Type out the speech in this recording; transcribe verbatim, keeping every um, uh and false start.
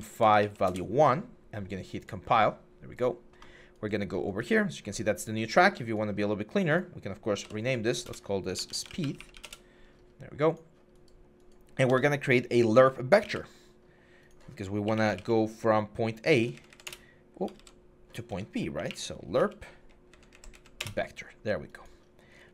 five value one. I'm going to hit compile. There we go. We're going to go over here. As you can see, that's the new track. If you want to be a little bit cleaner, we can, of course, rename this. Let's call this speed. There we go. And we're going to create a lerp vector because we want to go from point A oh, to point B, right? So lerp vector. There we go.